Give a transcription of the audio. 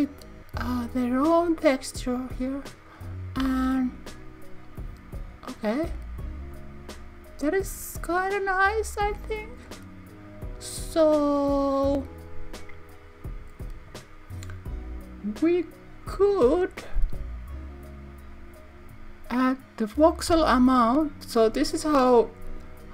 their own texture here, and okay, that is kind of nice, I think. So we could add the voxel amount. So this is how